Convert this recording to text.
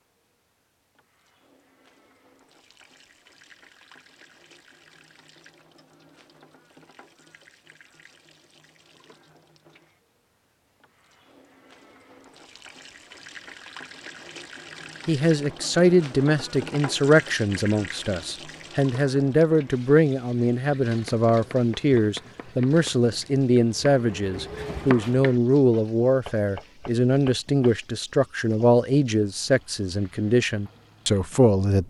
He has excited domestic insurrections amongst us, and has endeavored to bring on the inhabitants of our frontiers the merciless Indian savages, whose known rule of warfare is an undistinguished destruction of all ages, sexes, and condition. So full that